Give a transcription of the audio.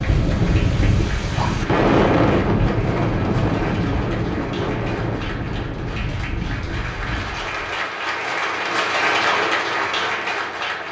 (no speech)